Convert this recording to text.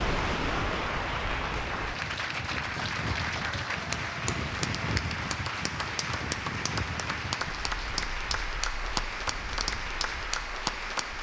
(no speech)